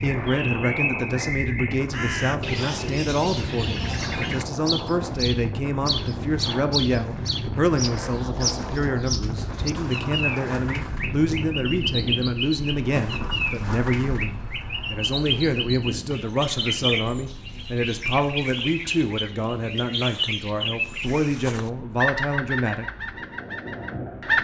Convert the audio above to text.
Ian Grant had reckoned that the decimated brigades of the South could not stand at all before him, but just as on the first day they came on with a fierce rebel yell, hurling themselves upon superior numbers, taking the cannon of their enemy, losing them and retaking them and losing them again, but never yielding. It is only here that we have withstood the rush of the Southern Army, and it is probable that we too would have gone had not night come to our help, worthy general, volatile and dramatic,